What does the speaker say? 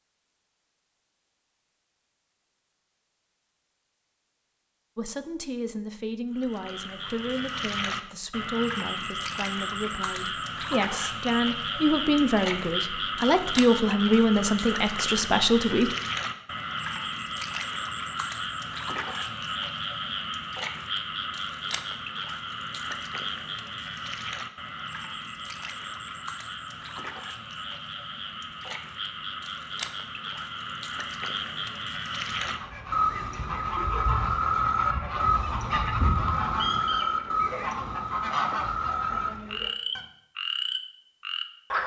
With sudden tears in the fading blue eyes and a quiver in the corners of the sweet old mouth, his grandmother replied, "Yes, Jan, you have been very good. I like to be awful hungry when there's something extra special to eat."